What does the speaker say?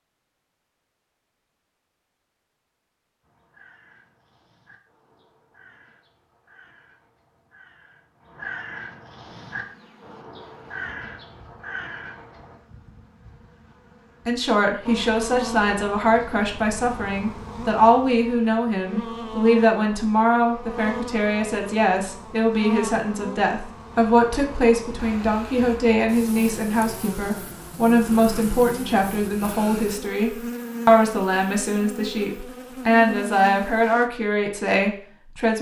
In short, he shows such signs of a heart crushed by suffering that all we who know him believe that when tomorrow the fair Quiteria says yes, it will be his sentence of death. Of what took place between Don Quixote and his niece and housekeeper, one of the most important chapters in the whole history, ours the lamb as soon as the sheep, and, as I have heard our curate say, treads